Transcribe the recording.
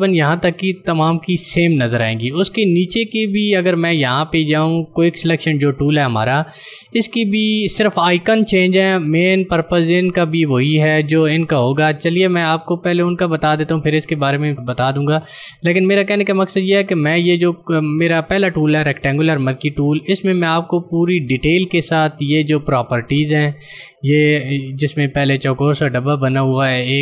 यहाँ तक की तमाम की सेम नज़र आएंगी। उसके नीचे की भी अगर मैं यहाँ पे जाऊँ, क्विक सिलेक्शन जो टूल है हमारा, इसकी भी सिर्फ आइकन चेंज है, मेन पर्पज़ इनका भी वही है जो इनका होगा। चलिए मैं आपको पहले उनका बता देता हूँ, फिर इसके बारे में बता दूँगा। लेकिन मेरा कहने का मकसद ये है कि मैं ये जो मेरा पहला टूल है रेक्टेंगुलर मर्की टूल, इसमें मैं आपको पूरी डिटेल के साथ ये जो प्रॉपर्टीज़ हैं, ये जिसमें पहले चौकोर सा डब्बा बना हुआ है,